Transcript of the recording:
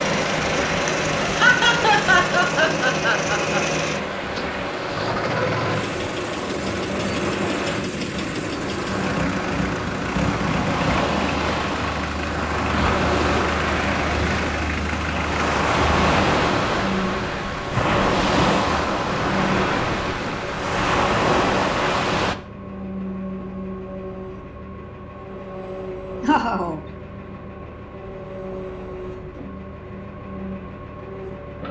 Oh.